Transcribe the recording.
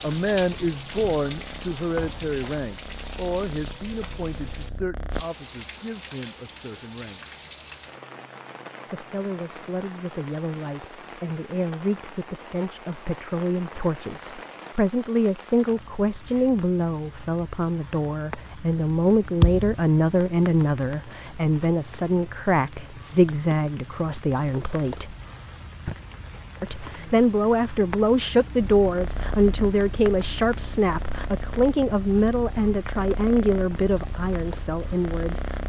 a man is born to hereditary rank, or his being appointed to certain offices gives him a certain rank. The cellar was flooded with a yellow light, and the air reeked with the stench of petroleum torches. Presently a single questioning blow fell upon the door, and a moment later another and another, and then a sudden crack zigzagged across the iron plate. Then blow after blow shook the doors until there came a sharp snap, a clinking of metal, and a triangular bit of iron fell inwards,